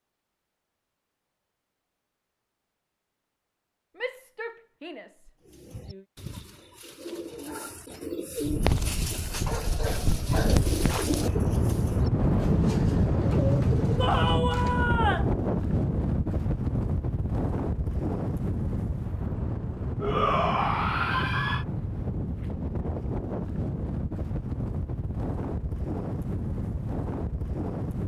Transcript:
Mr. Penis.